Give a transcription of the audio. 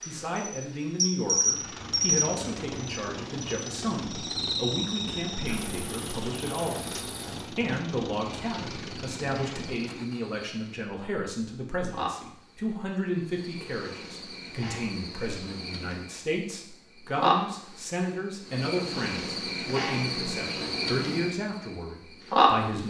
Beside editing The New Yorker, he had also taken charge of the Jeffersonian, a weekly campaign paper published at Albany, and the Log Cabin, established to aid in the election of General Harrison to the presidency. 250 carriages containing the President of the United States, governors, senators, and other friends were in the procession 30 years afterward by his